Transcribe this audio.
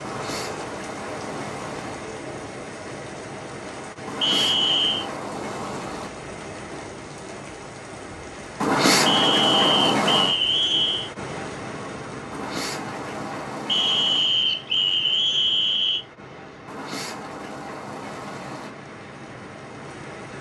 (no speech)